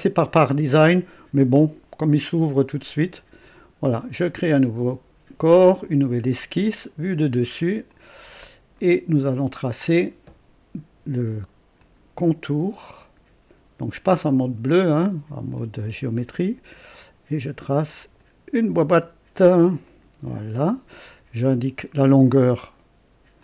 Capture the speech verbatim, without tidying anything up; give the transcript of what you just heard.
C'est pas par design, mais bon, comme il s'ouvre tout de suite, voilà, je crée un nouveau corps, une nouvelle esquisse, vue de dessus, et nous allons tracer le contour. Donc je passe en mode bleu, hein, en mode géométrie, et je trace une boîte. Voilà, j'indique la longueur